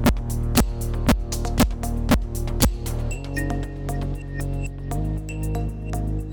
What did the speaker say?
(no speech)